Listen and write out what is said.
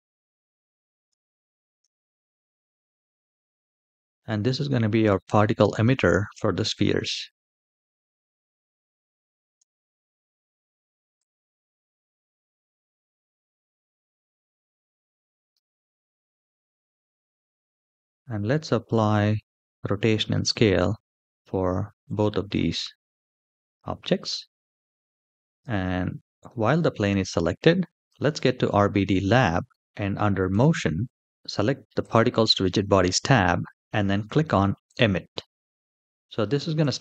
And this is going to be our particle emitter for the spheres. And let's apply rotation and scale for both of these objects. And while the plane is selected, let's get to RBD Lab, and under Motion, select the Particles to Rigid Bodies tab and then click on Emit. So this is going to